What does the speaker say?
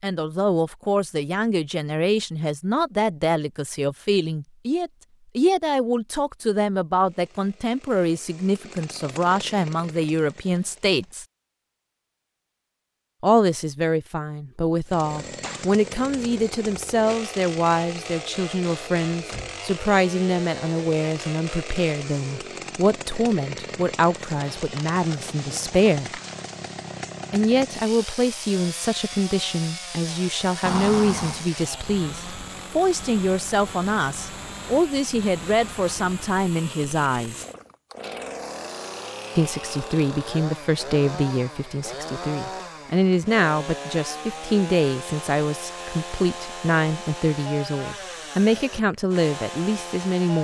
And although, of course, the younger generation has not that delicacy of feeling, yet I will talk to them about the contemporary significance of Russia among the European states. All this is very fine, but withal, when it comes either to themselves, their wives, their children, or friends, surprising them at unawares and unprepared, then what torment, what outcries, what madness and despair! And yet I will place you in such a condition as you shall have no reason to be displeased. Foisting yourself on us, all this he had read for some time in his eyes. 1563 became the first day of the year 1563, and it is now but just 15 days since I was complete 39 years old. I make account to live at least as many more